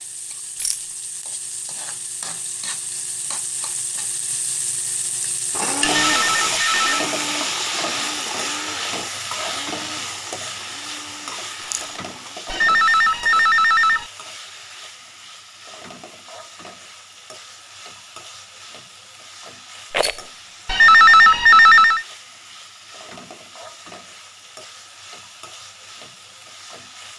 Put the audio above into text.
(no speech)